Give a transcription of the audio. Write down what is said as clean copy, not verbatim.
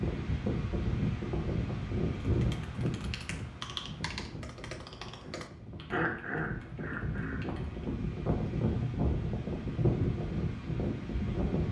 (no speech)